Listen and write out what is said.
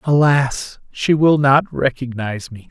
Alas, she will not recognize me.